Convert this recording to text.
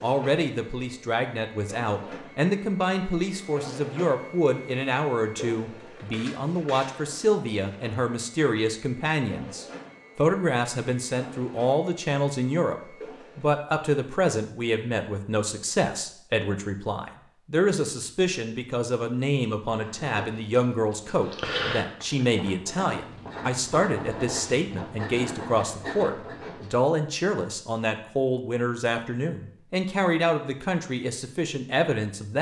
Already the police dragnet was out, and the combined police forces of Europe would, in an hour or two, be on the watch for Sylvia and her mysterious companions. Photographs have been sent through all the channels in Europe, but up to the present we have met with no success, Edwards replied. There is a suspicion because of a name upon a tab in the young girl's coat that she may be Italian. I started at this statement and gazed across the court, dull and cheerless on that cold winter's afternoon, and carried out of the country is sufficient evidence of that.